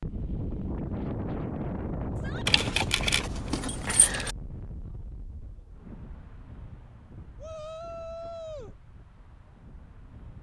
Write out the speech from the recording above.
(no speech)